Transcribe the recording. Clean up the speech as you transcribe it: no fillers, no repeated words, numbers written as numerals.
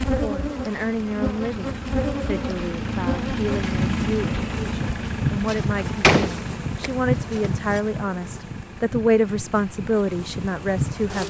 "Or in earning your own living," said Julia Cloud, feeling that a view of the future and what it might contain. She wanted to be entirely honest, that the weight of responsibility should not rest too heavily